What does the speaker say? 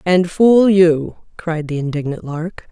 "And fool you," cried the indignant Lark.